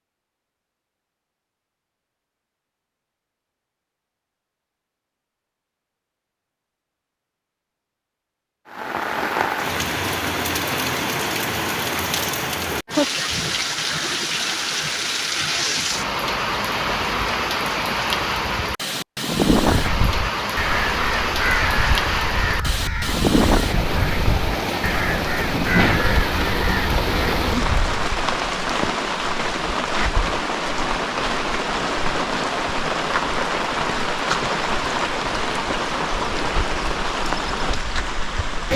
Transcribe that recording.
(no speech)